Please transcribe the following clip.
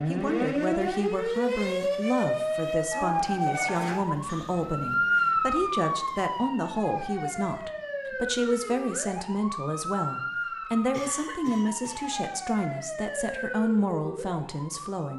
He wondered whether he were harboring love for this spontaneous young woman from Albany, but he judged that on the whole he was not. But she was very sentimental as well, and there was something in Mrs. Touchette's dryness that set her own moral fountains flowing.